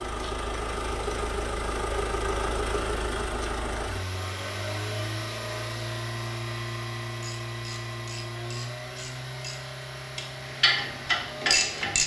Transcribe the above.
(no speech)